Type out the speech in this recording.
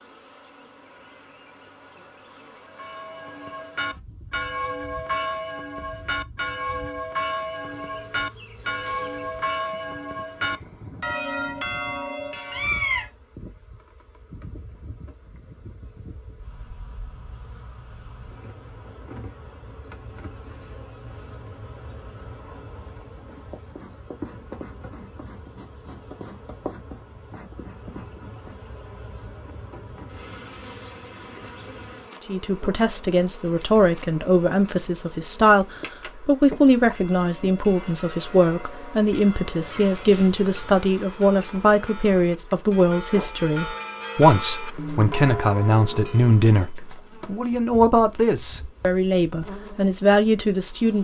To protest against the rhetoric and overemphasis of his style, but we fully recognize the importance of his work and the impetus he has given to the study of one of the vital periods of the world's history. Once, when Kennicott announced at noon dinner, "What do you know about this?" very labor and its value to the student